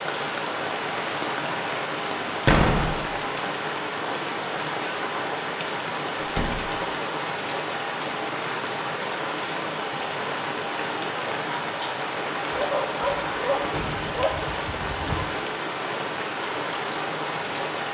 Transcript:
(no speech)